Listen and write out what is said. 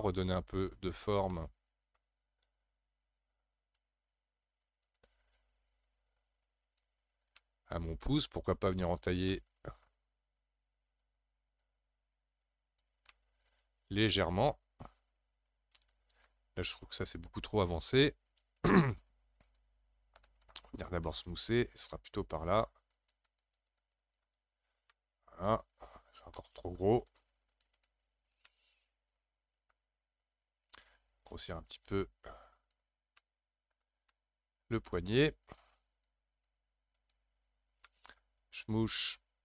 redonner un peu de forme. À mon pouce, pourquoi pas venir entailler légèrement. Là, je trouve que ça c'est beaucoup trop avancé. Venir d'abord smousser, ce sera plutôt par là. Voilà, c'est encore trop gros. Grossir un petit peu le poignet. Schmouche